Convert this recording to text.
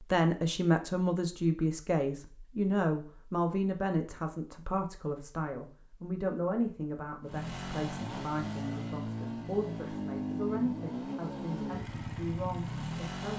Then, as she met her mother's dubious gaze: "You know, Malvina Bennett hasn't a particle of style, and we don't know anything about the best places to buy things in Boston, or the dressmakers, or anything, else we intended to do wrong. They're so